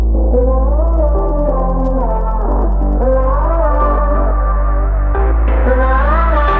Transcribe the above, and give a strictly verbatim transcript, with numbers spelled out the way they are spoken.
(no speech)